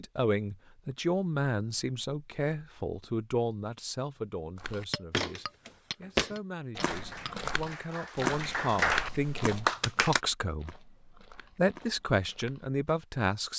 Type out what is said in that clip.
owing that your man seems so careful to adorn that self-adorned person of his, yet so manages that one cannot for one's part think him a coxcomb. Let this question and the above tasks